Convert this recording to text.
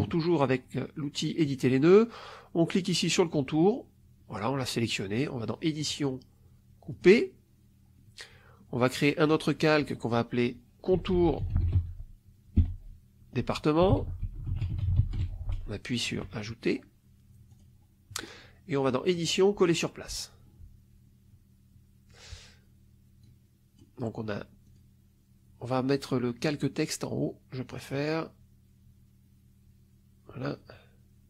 toujours avec l'outil éditer les nœuds, on clique ici sur le contour, voilà, on l'a sélectionné, on va dans édition, couper, on va créer un autre calque qu'on va appeler contour département, on appuie sur ajouter, et on va dans édition, coller sur place. Donc on va mettre le calque texte en haut, je préfère. Voilà.